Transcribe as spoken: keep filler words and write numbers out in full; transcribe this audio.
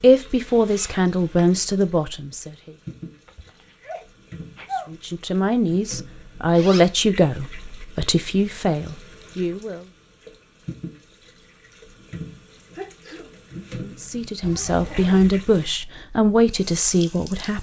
If before this candle burns to the bottom, said he, reaching to my knees, I will let you go, but if you fail, you will. He seated himself behind a bush and waited to see what would happen.